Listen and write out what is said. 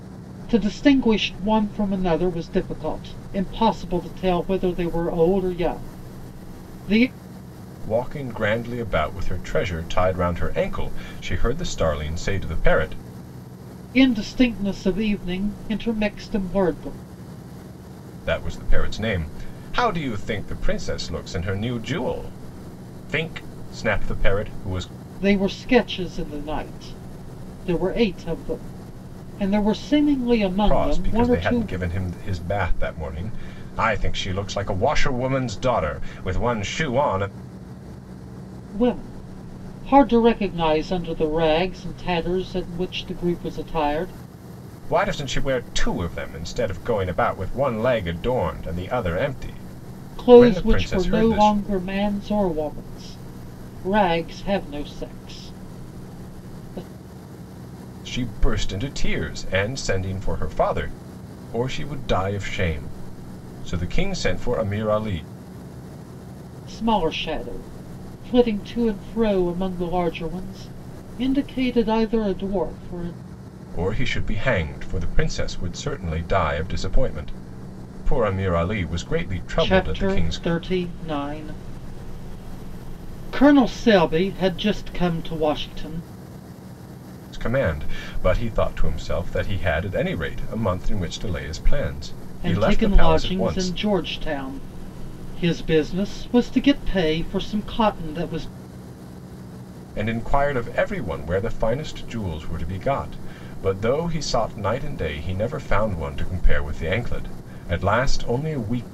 To distinguish one from another was difficult, impossible to tell whether they were old or young. Walking grandly about with her treasure tied round her ankle, she heard the starling say to the parrot, "Indistinctness of evening intermixed in wordle." That was the parrot's name. "How do you think the princess looks in her new jewel?" "Think," snapped the parrot, who was... They were sketches in the night. There were 8 of them, and there were seemingly among them because they hadn't given him his bath that morning. "I think she looks like a washerwoman's daughter, with one shoe on." Women, hard to recognize under the rags and tatters in which the group was attired. "Why doesn't she wear 2 of them instead of going about with one leg adorned and the other empty?" Clothes which were no longer man's or woman's. Rags have no sex. She burst into tears, and sending for her father, or she would die of shame. So the king sent for Amir Ali. Smaller shadow, flitting to and fro among the larger ones, indicated either a dwarf or he should be hanged, for the princess would certainly die of disappointment. Poor Amir Ali was greatly troubled at the king's... Chapter 39. Colonel Selby had just come to Washington command, but he thought to himself that he had at any rate a month in which to lay his plans. He left the palace at once. And taken lodgings in Georgetown. His business was to get pay for some cotton that was... and inquired of everyone where the finest jewels were to be got, but though he sought night and day, he never found one to compare with the anklet. At last, only a week